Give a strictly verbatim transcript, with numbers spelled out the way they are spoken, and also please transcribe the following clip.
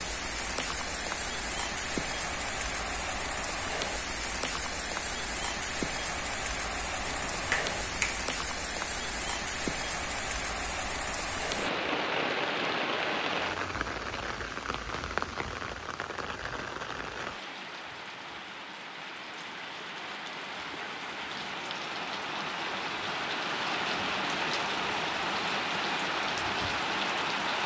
(no speech)